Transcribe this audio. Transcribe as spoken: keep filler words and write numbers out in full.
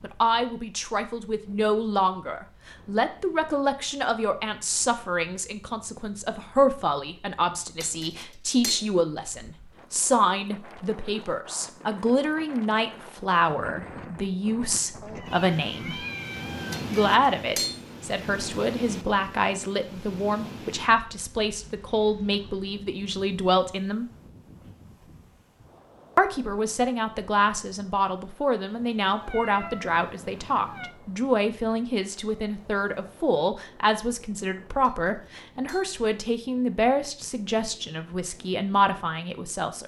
but I will be trifled with no longer. Let the recollection of your aunt's sufferings in consequence of her folly and obstinacy teach you a lesson. Sign the papers. A glittering night flower, the use of a name. Glad of it, said Hurstwood, his black eyes lit with a warmth which half displaced the cold make-believe that usually dwelt in them. The barkeeper was setting out the glasses and bottle before them, and they now poured out the draught as they talked, Joy filling his to within a third of full, as was considered proper, and Hurstwood taking the barest suggestion of whiskey and modifying it with seltzer.